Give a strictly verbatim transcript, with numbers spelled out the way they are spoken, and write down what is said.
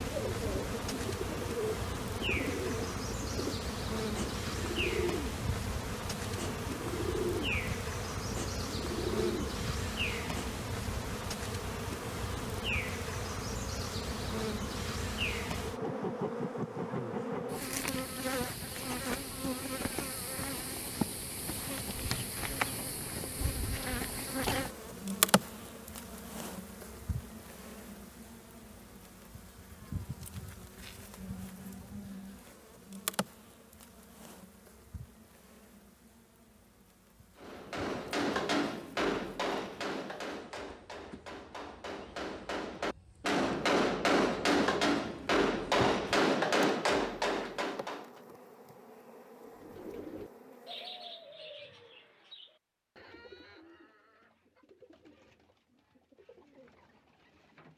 (no speech)